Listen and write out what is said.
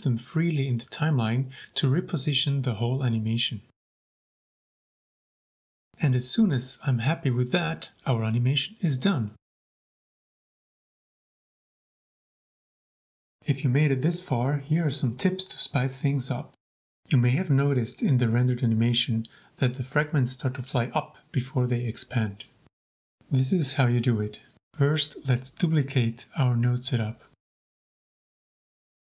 them freely in the timeline to reposition the whole animation. And as soon as I'm happy with that, our animation is done. If you made it this far, here are some tips to spice things up. You may have noticed in the rendered animation that the fragments start to fly up before they expand. This is how you do it. First, let's duplicate our node setup.